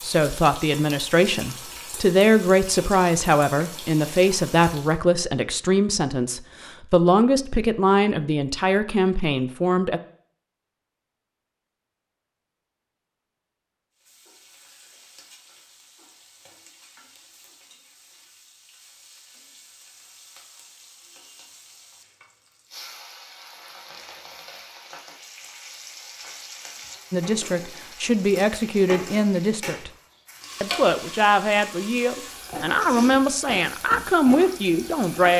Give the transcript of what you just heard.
So thought the administration. To their great surprise, however, in the face of that reckless and extreme sentence, the longest picket line of the entire campaign formed at the district should be executed in the district. Which I've had for years, and I remember saying, I'll come with you, don't drag